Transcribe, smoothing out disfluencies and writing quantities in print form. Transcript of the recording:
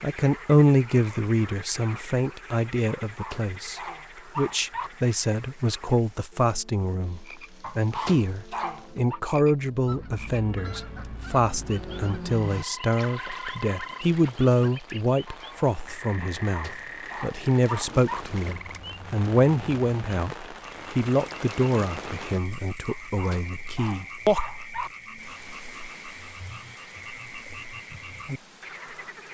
I can only give the reader some faint idea of the place, which, they said, was called the fasting room, and here incorrigible offenders fasted until they starved to death. He would blow white froth from his mouth, but he never spoke to me, and when he went out, he locked the door after him and took away the key.